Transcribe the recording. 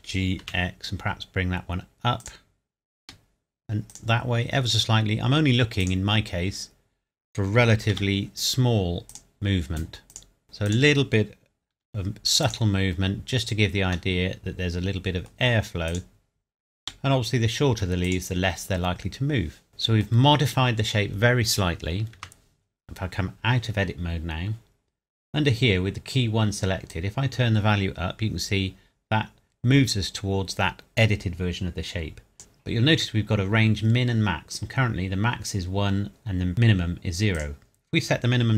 GX and perhaps bring that one up and that way ever so slightly. I'm only looking in my case for a relatively small movement, so a little bit of subtle movement just to give the idea that there's a little bit of airflow, and obviously the shorter the leaves the less they're likely to move. So we've modified the shape very slightly. If I come out of edit mode now, under here with the key 1 selected, if I turn the value up, you can see that moves us towards that edited version of the shape. But you'll notice we've got a range min and max, and currently the max is 1 and the minimum is 0. If we set the minimum